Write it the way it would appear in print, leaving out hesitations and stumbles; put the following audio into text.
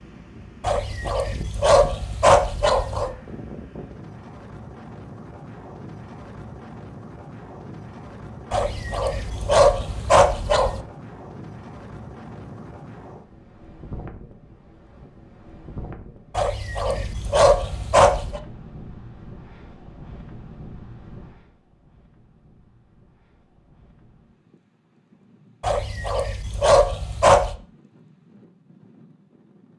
(no speech)